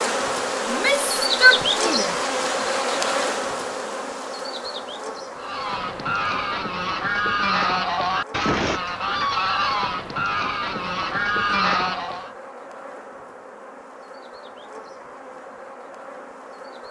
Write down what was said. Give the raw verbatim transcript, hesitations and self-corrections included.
Mister Peanut.